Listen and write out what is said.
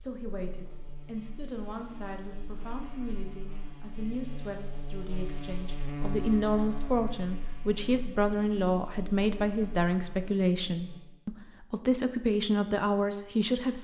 So he waited, and stood on one side with profound humility as the news swept through the Exchange of the enormous fortune which his brother-in-law had made by his daring speculation. Of this occupation of the hours he should have